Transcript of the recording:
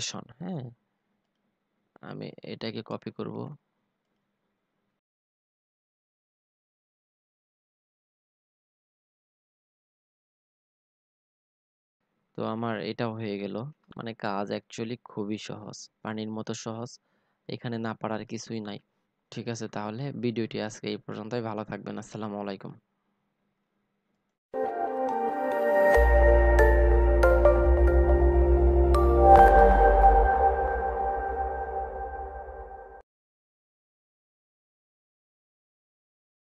Location. হ্যাঁ, আমি এটাকে কপি করব, তো আমার এটাও হয়ে গেল। মানে কাজ অ্যাকচুয়ালি খুবই সহজ, পানির মতো সহজ, এখানে না পারার কিছুই নাই। ঠিক আছে, তাহলে ভিডিওটি আজকে এই পর্যন্তই। ভালো থাকবেন, আসসালামু আলাইকুম।